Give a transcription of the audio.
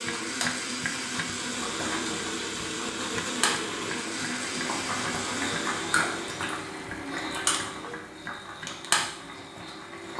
(no speech)